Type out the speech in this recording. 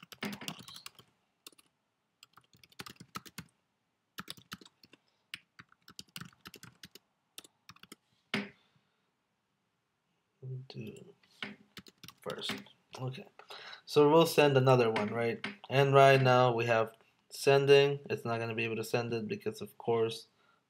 Do first. Okay, so we'll send another one, right? And right now we have sending. It's not going to be able to send it because of course